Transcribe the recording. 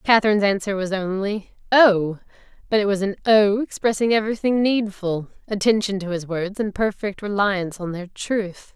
Catherine's answer was only, "Oh," but it was an "oh" expressing everything needful, attention to his words and perfect reliance on their truth.